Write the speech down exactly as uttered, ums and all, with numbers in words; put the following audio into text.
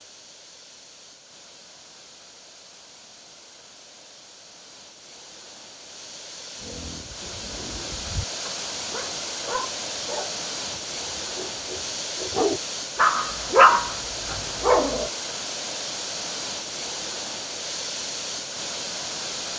(no speech)